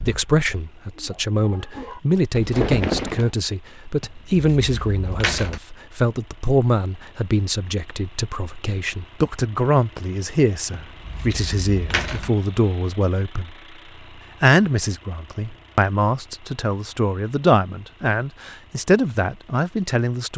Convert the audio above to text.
The expression, at such a moment, militated against courtesy, but even Mrs. Greenow herself felt that the poor man had been subjected to provocation. "Dr. Grantly is here, sir," greeted his ears before the door was well open. "And, Mrs. Grantly, I am asked to tell the story of the diamond, and, instead of that, I have been telling the story